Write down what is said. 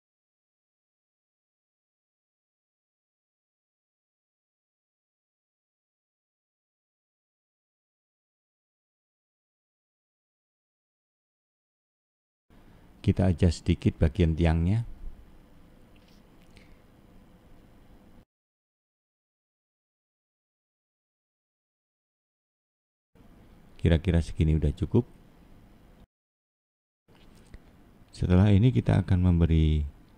Kita adjust sedikit bagian tiangnya. Kira-kira segini udah cukup. Setelah ini kita akan memberi